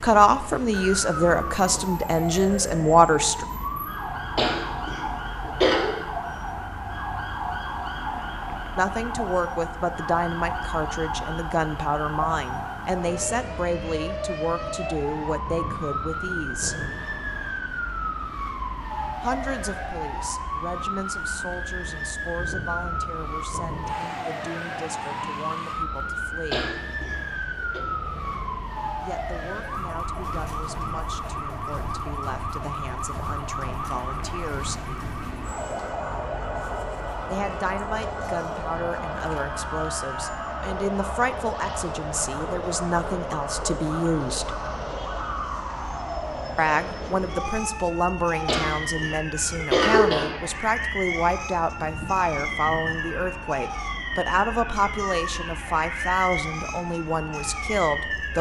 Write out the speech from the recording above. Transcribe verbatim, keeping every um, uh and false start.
cut off from the use of their accustomed engines and water stream. Nothing to work with but the dynamite cartridge and the gunpowder mine, and they set bravely to work to do what they could with ease. Hundreds of police, regiments of soldiers, and scores of volunteers were sent into the doomed district to warn the people to flee. Yet the work now to be done was much too important to be left to the hands of untrained volunteers. They had dynamite, gunpowder, and other explosives, and in the frightful exigency, there was nothing else to be used. Bragg, one of the principal lumbering towns in Mendocino County, was practically wiped out by fire following the earthquake, but out of a population of five thousand, only one was killed,